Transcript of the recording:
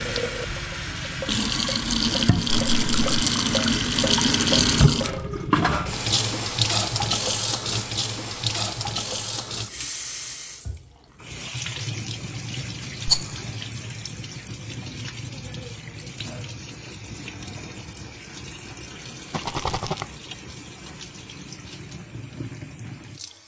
(no speech)